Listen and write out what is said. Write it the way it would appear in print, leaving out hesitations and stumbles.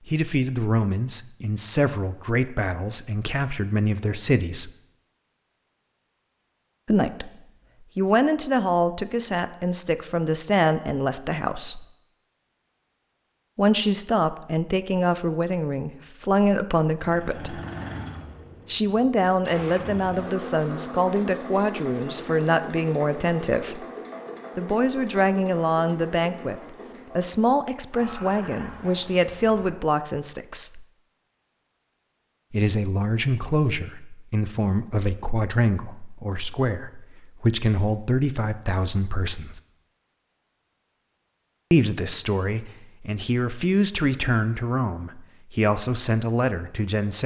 He defeated the Romans in several great battles and captured many of their cities. Good night. He went into the hall, took his hat and stick from the stand, and left the house. Once she stopped and, taking off her wedding ring, flung it upon the carpet. She went down and led them out of the sun, scolding the quadroons for not being more attentive. The boys were dragging along the banquet a small express wagon, which they had filled with blocks and sticks. It is a large enclosure in the form of a quadrangle, or square, which can hold 35,000 persons. He believed this story, and he refused to return to Rome. He also sent a letter to Genseric,